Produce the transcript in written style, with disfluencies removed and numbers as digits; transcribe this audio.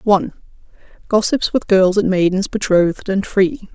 1. Gossips with girls at maidens betrothed and free.